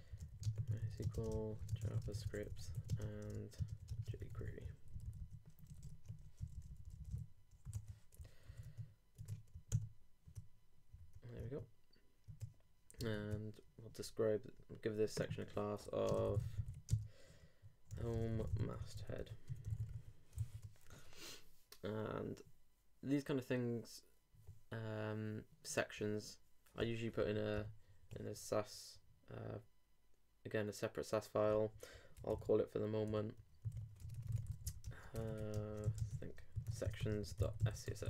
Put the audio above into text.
MySQL, JavaScript, and jQuery. There we go. And we'll give this section a class of home masthead. And these kind of things, sections, I usually put in a SAS, again a separate SAS file. I'll call it for the moment, I think sections.scss.